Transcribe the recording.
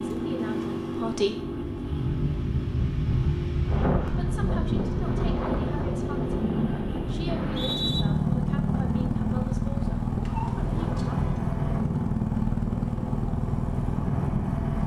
Party. But somehow she did not take Lady Harriet's fancy. She only lit herself on account of her being her mother's daughter. What a weak child.